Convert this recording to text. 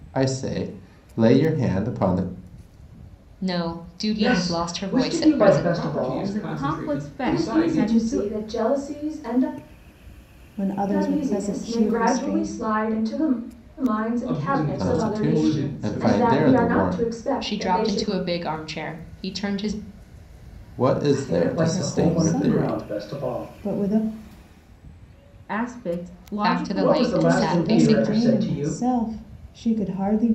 I say, lay your hand upon the... No, Doogie has lost her voice at present. Conflicts best. Can't you see that jealousies and when others would possess may gradually slide into the minds and cabinets of other nations, and that we are not to expect. She dropped into a big armchair. He turned his... What is there to sustain the theory? But with a aspect back to the light and sat facing dream self, she could hardly